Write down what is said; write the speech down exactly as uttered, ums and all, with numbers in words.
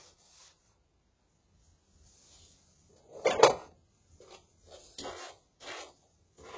(no speech)